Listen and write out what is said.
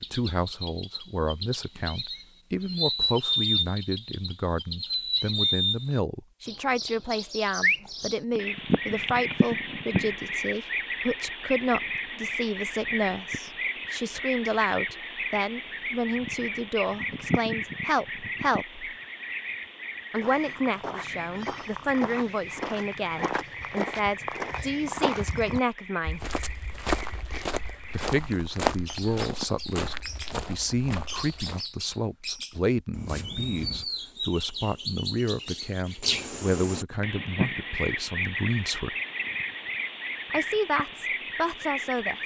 The two households were on this account even more closely united in the garden than within the mill. She tried to replace the arm, but it moved with a frightful rigidity which could not deceive a sick nurse. She screamed aloud, then, running to the door, exclaimed, "Help! Help!" And when its neck was shown, the thundering voice came again and said, "Do you see this great neck of mine?" The figures of these rural sutlers could be seen creeping up the slopes, laden like bees, to a spot in the rear of the camp where there was a kind of marketplace on the greensward. "I see that, but also this,"